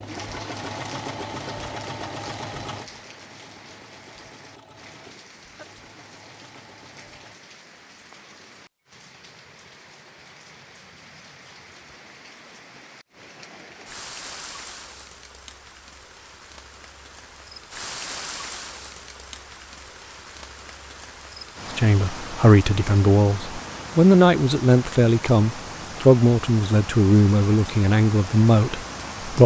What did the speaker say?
Chamber hurried to defend the walls. When the night was at length fairly come, Throgmorton was led to a room overlooking an angle of the moat.